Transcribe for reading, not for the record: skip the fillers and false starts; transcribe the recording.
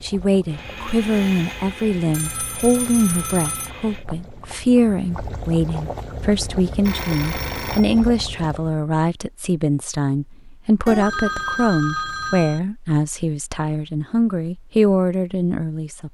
She waited, quivering in every limb, holding her breath, hoping, fearing, waiting. First week in June, an English traveler arrived at Siebenstein and put up at the Krone, where, as he was tired and hungry, he ordered an early supper.